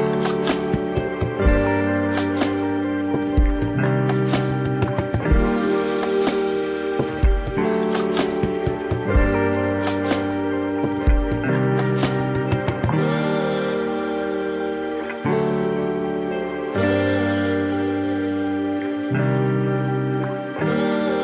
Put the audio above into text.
(no speech)